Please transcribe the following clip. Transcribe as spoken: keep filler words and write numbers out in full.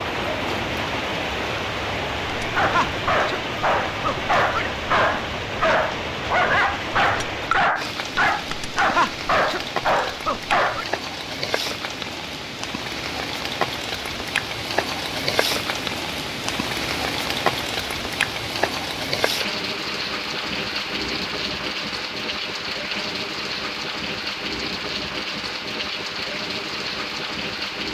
(no speech)